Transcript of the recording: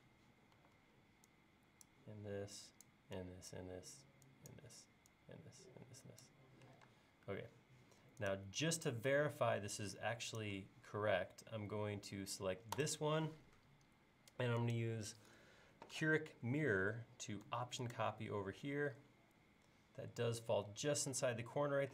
and this, and this, and this, and this, and this, and this, and this. Okay, now just to verify this is actually correct, I'm going to select this one, and I'm going to use Curic Mirror to option copy over here. That does fall just inside the corner right there.